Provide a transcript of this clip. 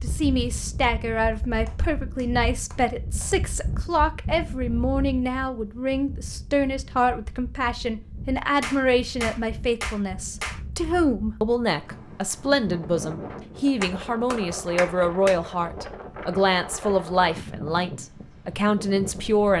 to see me stagger out of my perfectly nice bed at 6 o'clock every morning now would wring the sternest heart with compassion and admiration at my faithfulness. To whom? A noble neck, a splendid bosom, heaving harmoniously over a royal heart, a glance full of life and light, a countenance pure